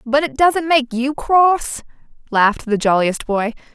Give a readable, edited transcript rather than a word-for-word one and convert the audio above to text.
But it doesn't make you cross, laughed the jolliest boy.